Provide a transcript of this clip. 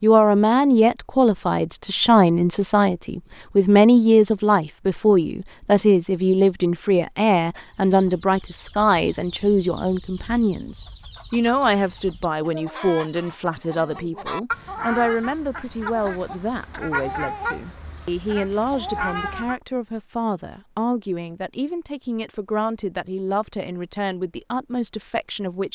You are a man yet qualified to shine in society, with many years of life before you, that is, if you lived in freer air and under brighter skies and chose your own companions. You know I have stood by when you fawned and flattered other people, and I remember pretty well what that always led to. He enlarged upon the character of her father, arguing that even taking it for granted that he loved her in return with the utmost affection of which